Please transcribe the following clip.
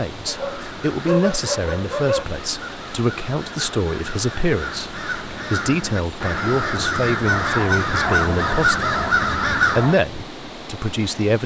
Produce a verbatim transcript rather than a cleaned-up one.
it will be necessary in the first place to recount the story of his appearance, as detailed by the authors favouring the theory of his being an impostor, and then to produce the evidence